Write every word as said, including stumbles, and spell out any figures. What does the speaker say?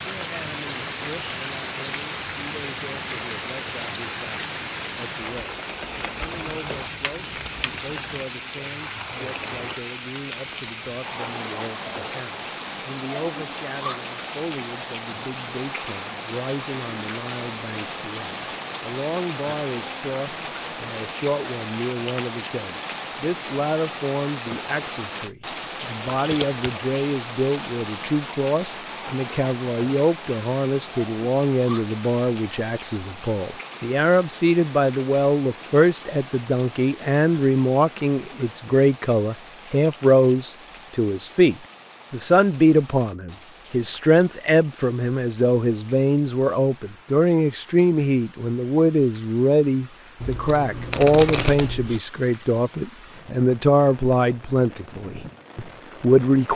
Yeah, man. I mean, if they're not ready, few days after the adult dog gets out of the wet, turning over afloat and close to other stands, just like a lagoon up to the dark brown walls of the house, in the overshadowing foliage of the big date palms rising on the Nile banks beyond. A long bar is crossed by a short one near one of its ends. This latter forms the axle tree. The body of the dray is built where the two cross, and the cattle are yoked or harnessed to the long end of the bar, which acts as a pole. The Arab seated by the well looked first at the donkey and, remarking its gray color, half rose to his feet. The sun beat upon him. His strength ebbed from him as though his veins were open. During extreme heat, when the wood is ready to crack, all the paint should be scraped off it and the tar applied plentifully. Would require